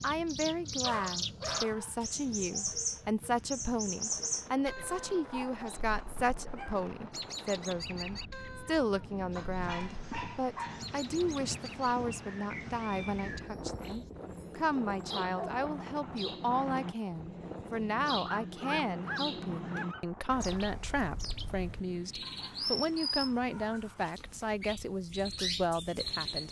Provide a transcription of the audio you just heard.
I am very glad there is such a you and such a pony, and that such a you has got such a pony, said Rosamond, still looking on the ground. But I do wish the flowers would not die when I touch them. Come, my child, I will help you all I can, for now I can help you. Being caught in that trap, Frank mused. But when you come right down to facts, I guess it was just as well that it happened.